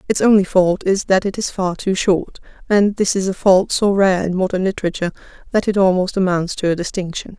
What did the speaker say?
Its only fault is that it is far too short, and this is a fault so rare in modern literature that it almost amounts to a distinction.